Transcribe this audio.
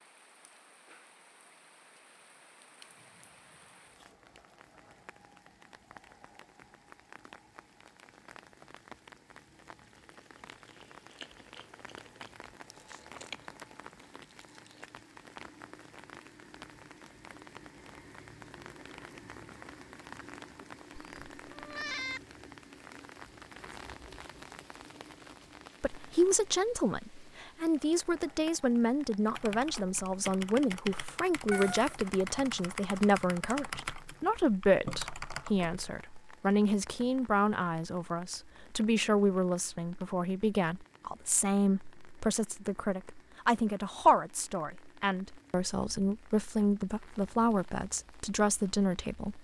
He was a gentleman, and these were the days when men did not revenge themselves on women who frankly rejected the attentions they had never encouraged. "Not a bit," he answered, running his keen brown eyes over us to be sure we were listening before he began. "All the same," persisted the critic, "I think it a horrid story, and ourselves in riffling the flower beds to dress the dinner table.